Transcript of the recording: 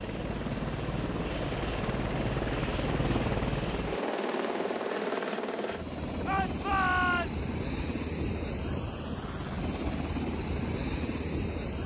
Advance!